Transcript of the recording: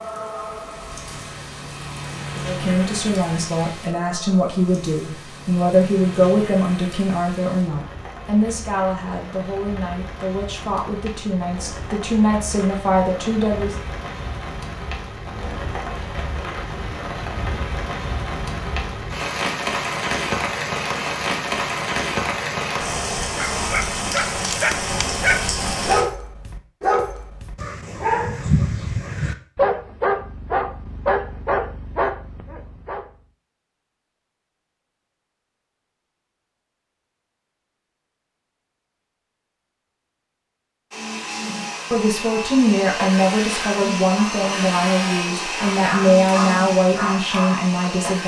They came to Sir Lancelot and asked him what he would do, and whether he would go with them under King Arthur or not. And this Galahad, the holy knight, the which fought with the two knights signify the two deadly... For this 14 year I never discovered one thing that I have used, and that may I now wipe my shame and my disadvantage.